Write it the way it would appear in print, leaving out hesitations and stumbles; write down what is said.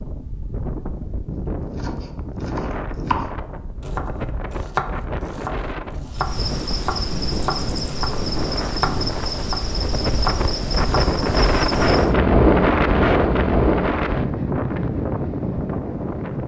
(no speech)